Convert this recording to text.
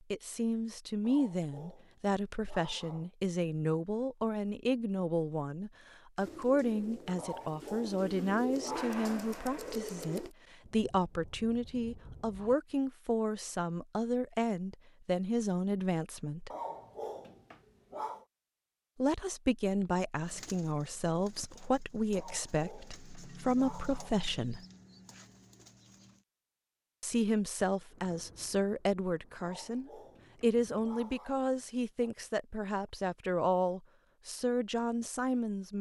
It seems to me, then, that a profession is a noble or an ignoble one, according as it offers or denies to him who practices it the opportunity of working for some other end than his own advancement. Let us begin by asking ourselves what we expect from a profession. See himself as Sir Edward Carson? It is only because he thinks that perhaps, after all, Sir John Symonds